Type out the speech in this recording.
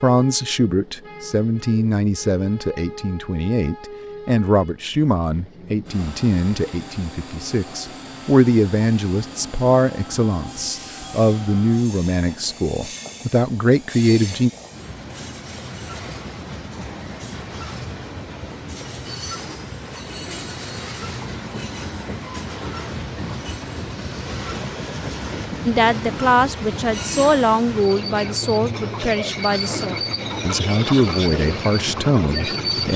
Franz Schubert, 1797 to 1828, and Robert Schumann, 1810 to 1856, were the evangelists par excellence of the new Romantic school. Without great creative genius, that the class which had so long ruled by the sword would perish by the sword. How to avoid a harsh tone